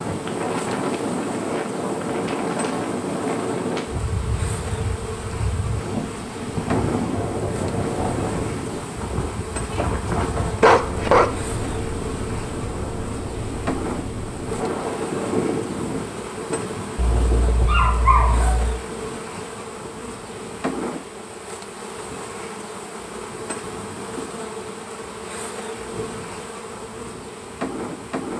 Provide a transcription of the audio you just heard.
(no speech)